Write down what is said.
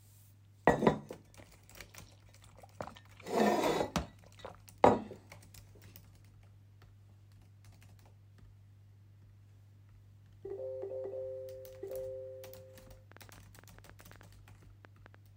(no speech)